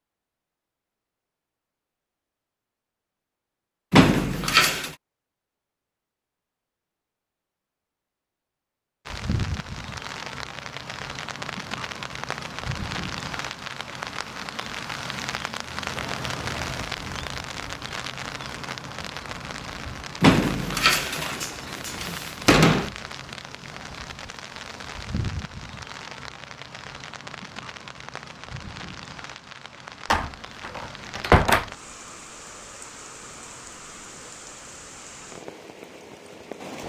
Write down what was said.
(no speech)